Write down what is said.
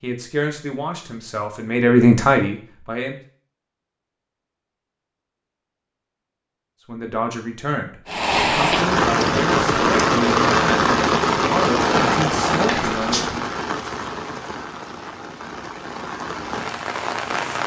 He had scarcely washed himself and made everything tidy by when the Dodger returned. Accustomed by the famous red meat in the parlor to keep smoking on his